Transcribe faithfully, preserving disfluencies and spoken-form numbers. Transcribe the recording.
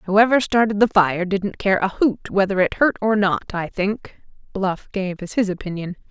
Whoever started the fire didn't care a hoot whether it hurt or not, I think. Bluff gave as his opinion.